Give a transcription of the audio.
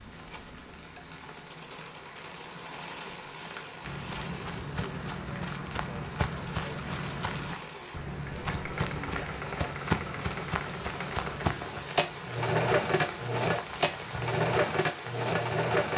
(no speech)